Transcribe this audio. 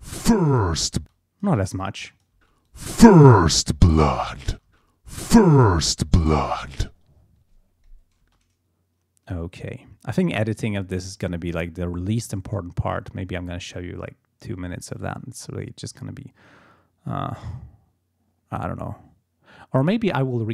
First. Not as much. First blood. First blood. Okay. I think editing of this is going to be like the least important part. Maybe I'm going to show you like 2 minutes of that. It's really just going to be, I don't know. Or maybe I will